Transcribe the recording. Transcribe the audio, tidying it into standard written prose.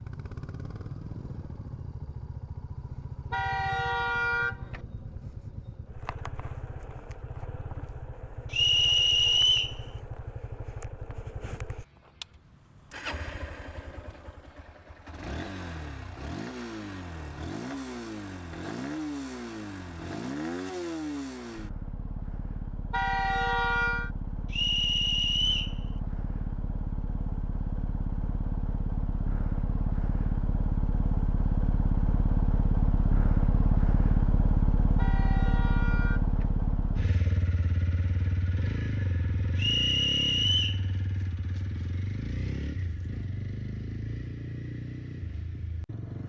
(no speech)